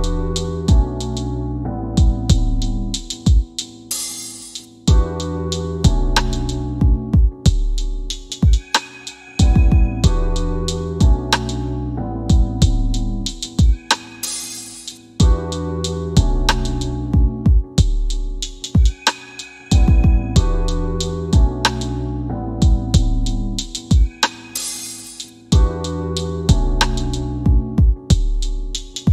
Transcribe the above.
(no speech)